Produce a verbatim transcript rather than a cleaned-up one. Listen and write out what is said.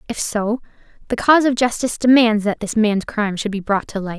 If so, the cause of justice demands that this man's crime should be brought to light.